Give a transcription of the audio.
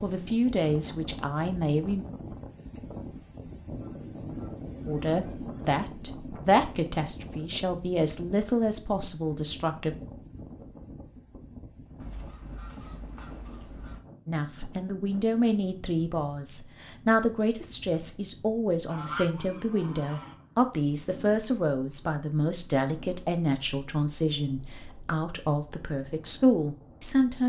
For the few days which I may order that catastrophe shall be as little as possible destructive enough, and the window may need 3 bars. Now the greatest stress is always on the centre of the window. Of these, the first arose by the most delicate and natural transition out of the perfect school. Sometimes